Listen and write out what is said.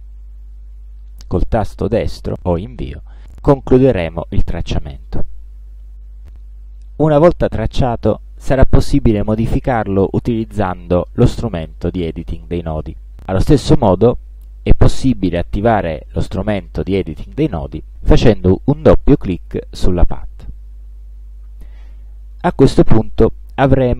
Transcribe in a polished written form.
col tasto destro o invio concluderemo il tracciamento. Una volta tracciato sarà possibile modificarlo utilizzando lo strumento di editing dei nodi. Allo stesso modo è possibile attivare lo strumento di editing dei nodi facendo un doppio clic sulla path. A questo punto avremo